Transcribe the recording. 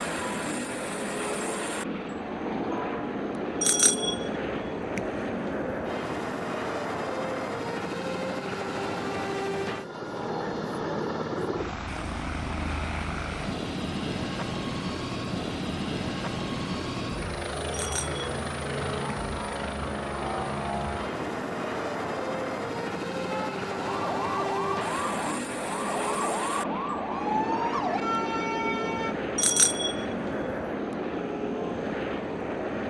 (no speech)